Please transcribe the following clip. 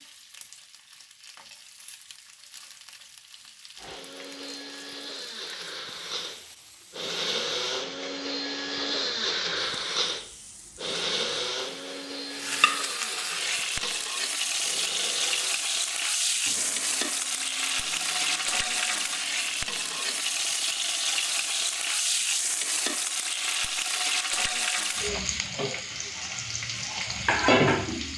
(no speech)